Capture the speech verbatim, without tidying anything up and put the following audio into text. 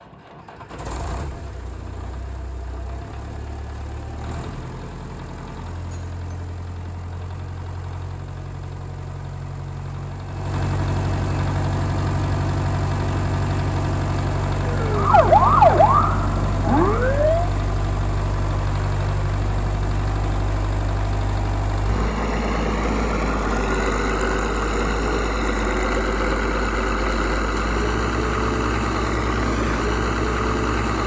(no speech)